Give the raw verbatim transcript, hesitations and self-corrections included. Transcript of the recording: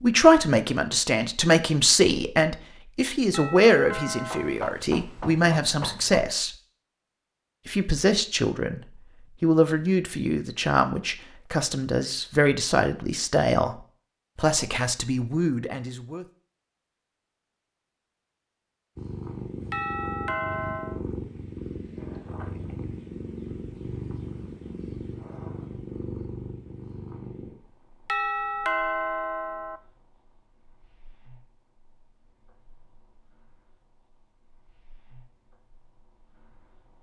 We try to make him understand, to make him see, and if he is aware of his inferiority, we may have some success. If you possess children, he will have renewed for you the charm which custom does very decidedly stale. Plácic has to be wooed and is worth...